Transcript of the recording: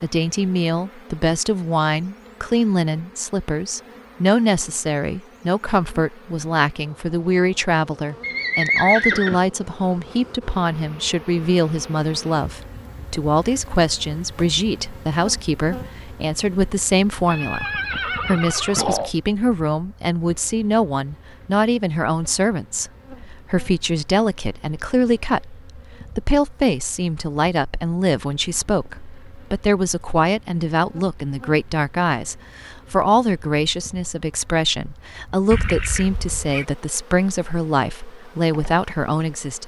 a dainty meal, the best of wine, clean linen, slippers, no necessary, no comfort was lacking for the weary traveler, and all the delights of home heaped upon him should reveal his mother's love. To all these questions, Brigitte, the housekeeper, answered with the same formula. Her mistress was keeping her room and would see no one, not even her own servants. Her features delicate and clearly cut. The pale face seemed to light up and live when she spoke, but there was a quiet and devout look in the great dark eyes, for all their graciousness of expression, a look that seemed to say that the springs of her life lay without her own existence.